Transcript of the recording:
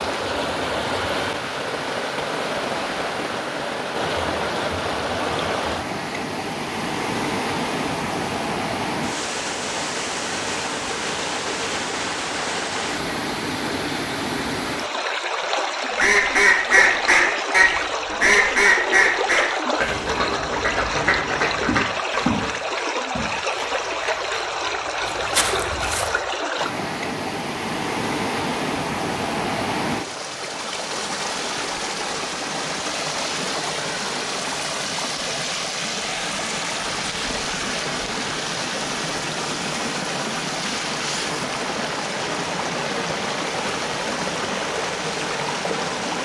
(no speech)